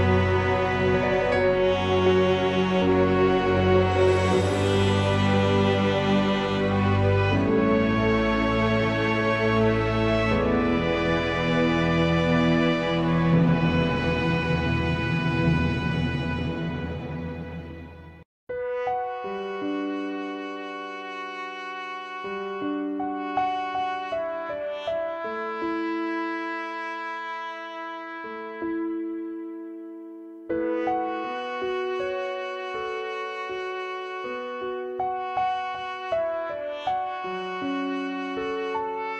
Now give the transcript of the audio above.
(no speech)